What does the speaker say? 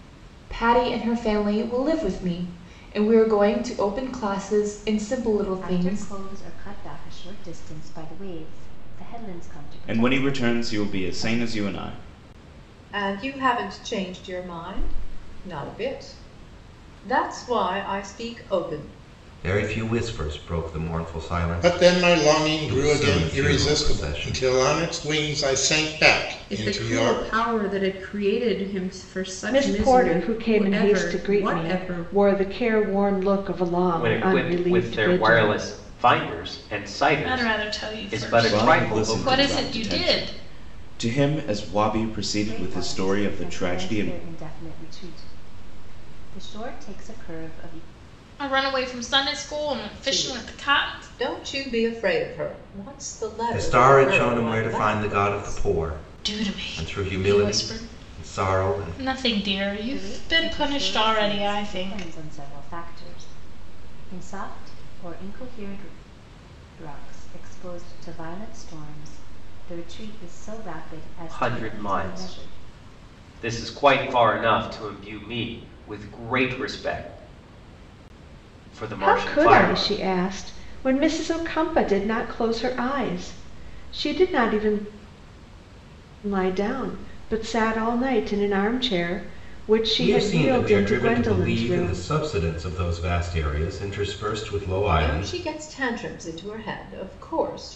Patty and her family will live with me, and we are going to open classes in simple little things. After clothes are cut back a short distance by the waves, the headlands come to protect. And when he returns, he will be as sane as you and I. And you haven't changed your mind? Not a bit. That's why I speak open. Very few whispers broke the mournful silence. But then my longing grew again irresistible, until on its wings I sank back into your power that had created him for such misery. Miss Porter, who came in haste to greet me, wore the careworn look of a long, unrelieved with their wireless finders and citers. I'd rather tell you first. But a trifle. What is it you did? To him, as Wabi proceeded with his story of the tragedy and indefinite retreat. The shore takes a curve of. I ran away from Sunday school and went fishing with the cotton. Don't you be afraid of her. What's the letter? The star had shown him where to find the God of the poor. Do to me. And through humility and sorrow and nothing, dear. You've been punished already, I think. Depends on several factors. In soft or incoherent rocks exposed to violent storms, the retreat is so rapid as 100 miles. This is quite far enough to imbue me with great respect for the Martian fire. How could I, she asked, when Mrs. Okumpa did not close her eyes? She did not even lie down, but sat all night in an armchair, which she had wheeled into Gwendolyn's room. In the subsidence of those vast areas, interspersed with low islands. She gets tantrums into her head, of course.